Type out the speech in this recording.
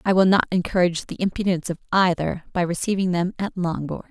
I will not encourage the impudence of either by receiving them at Longbourn.